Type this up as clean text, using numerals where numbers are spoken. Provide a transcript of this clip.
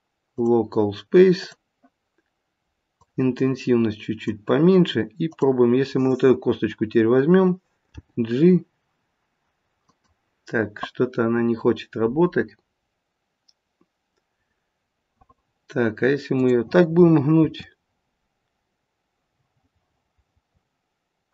Local Space. Интенсивность чуть-чуть поменьше. И пробуем. Если мы вот эту косточку теперь возьмем. G. Так, что-то она не хочет работать. Так, а если мы ее так будем гнуть?